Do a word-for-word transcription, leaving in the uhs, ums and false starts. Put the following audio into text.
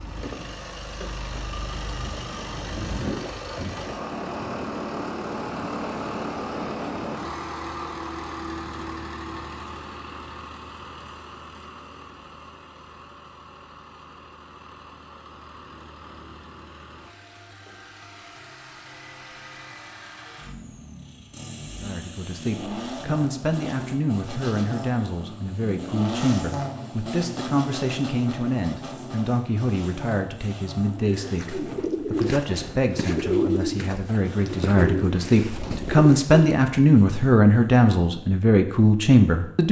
To go to sleep, come and spend the afternoon with her and her damsels in a very cool chamber. With this the conversation came to an end, and Don Quixote retired to take his midday sleep. But the duchess begged Sancho, unless he had a very great desire to go to sleep, to come and spend the afternoon with her and her damsels in a very cool chamber.